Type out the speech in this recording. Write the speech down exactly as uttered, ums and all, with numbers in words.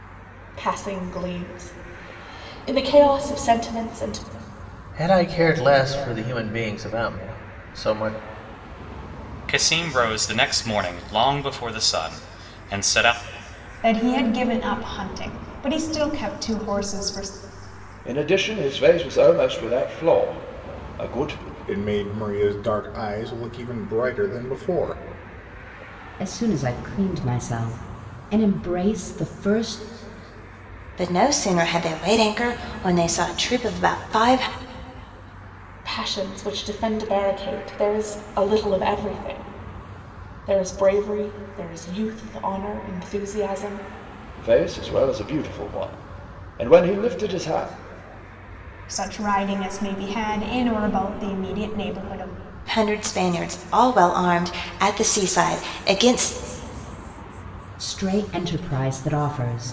Passing gleams. In the chaos of sentiments and... Had I cared less for the human beings about me, so much... Cassim rose the next morning, long before the sun, and set out... That he had given up hunting, but he still kept two horses for... In addition, his face was almost without flaw. A good... It made Maria's dark eyes look even brighter than before. As soon as I'd cleaned myself and embraced the first... But no sooner had they weighed anchor when they saw a troop of about five... Passions which defend a barricade. There is a little of everything. There is bravery, there is youth, honor, enthusiasm. Face as well as a beautiful one. And when he lifted his hat... Such riding as may be had in or about the immediate neighborhood of... Hundred Spaniards, all well armed, at the seaside, against... Stray enterprise that offers...